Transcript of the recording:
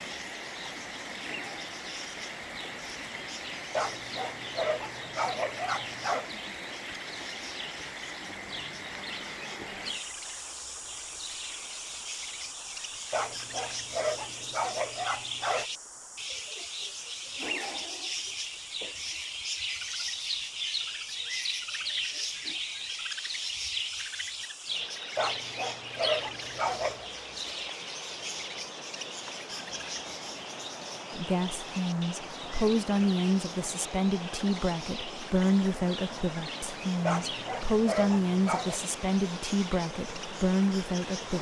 Gas hands, posed on the ends of the suspended T-bracket, burned without a quiver. Hands, posed on the ends of the suspended T-bracket, burned without a quiver.